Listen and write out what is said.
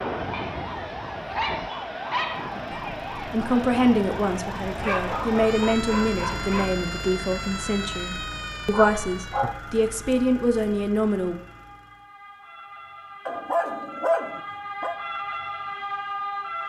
And comprehending at once what had occurred, he made a mental minute of the name of the defaulting century. Devices. The expedient was only a nominal.